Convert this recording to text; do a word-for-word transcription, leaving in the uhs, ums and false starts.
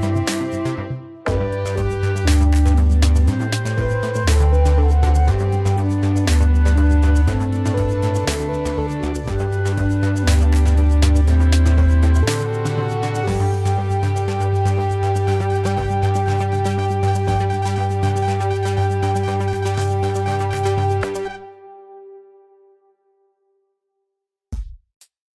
(no speech)